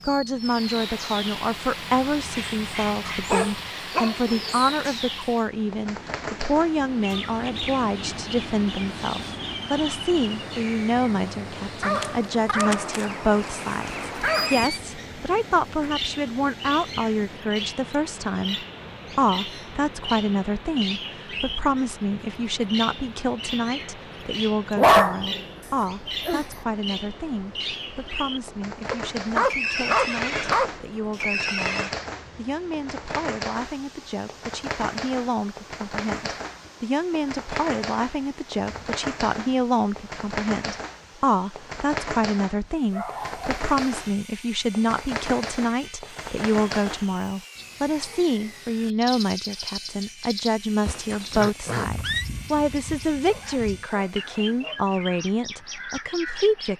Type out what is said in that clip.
Guards of Manjor the Cardinal are forever seeking Sarl to bend, and for the honor of the corps even, the poor young men are obliged to defend themselves. Let us see, for you know, my dear Captain, a judge must hear both sides. Yes, but I thought perhaps you had worn out all your courage the first time. Ah, that's quite another thing. But promise me, if you should not be killed tonight, that you will go tomorrow. Ah, that's quite another thing. But promise me, if you should not be killed tonight, that you will go tomorrow. The young man departed, laughing at the joke, which he thought he alone could comprehend. The young man departed, laughing at the joke, which he thought he alone could comprehend. Ah, that's quite another thing. But promise me, if you should not be killed tonight, that you will go tomorrow. Let us see, for you know, my dear Captain, a judge must hear both sides. Why, this is a victory, cried the king, all radiant. A complete victory.